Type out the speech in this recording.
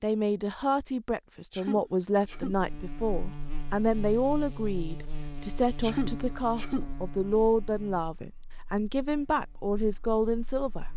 They made a hearty breakfast on what was left the night before, and then they all agreed to set off to the castle of the Lord Dunlavin and give him back all his gold and silver.